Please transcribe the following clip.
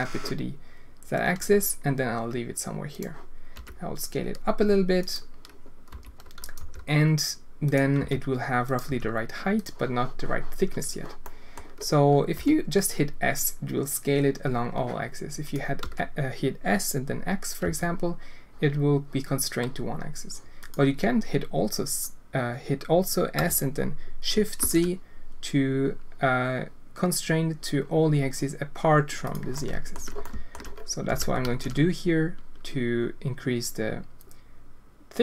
map it to the z-axis, and then I'll leave it somewhere here. I'll scale it up a little bit, and then it will have roughly the right height, but not the right thickness yet. So if you just hit S, it will scale it along all axes. If you hit S and then X, for example, it will be constrained to one axis. But you can hit also S and then Shift Z to constrain it to all the axes apart from the Z axis. So that's what I'm going to do here to increase the